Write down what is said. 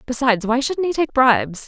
Besides, why shouldn't he take bribes?